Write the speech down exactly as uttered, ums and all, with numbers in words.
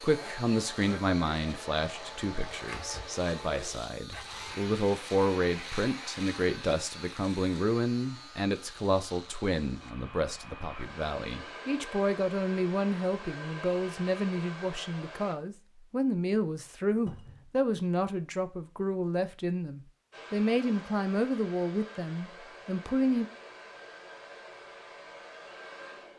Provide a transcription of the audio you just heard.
Quick on the screen of my mind flashed two pictures, side by side. The little four-rayed print in the great dust of the crumbling ruin, and its colossal twin on the breast of the poppied valley. Each boy got only one helping, and the bowls never needed washing because, when the meal was through, there was not a drop of gruel left in them. They made him climb over the wall with them, and pulling him